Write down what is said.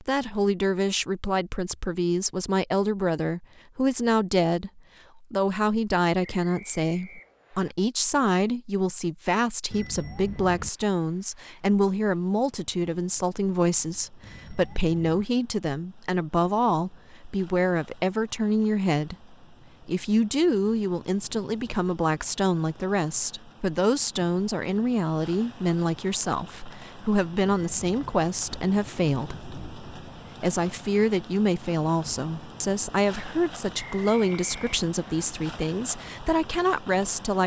"That, holy dervish," replied Prince Perviz, "was my elder brother, who is now dead, though how he died I cannot say. On each side you will see vast heaps of big black stones, and will hear a multitude of insulting voices; but pay no heed to them, and above all, beware of ever turning your head. If you do, you will instantly become a black stone like the rest, for those stones are in reality men like yourself, who have been on the same quest and have failed, as I fear that you may fail also. I have heard such glowing descriptions of these 3 things that I cannot rest till I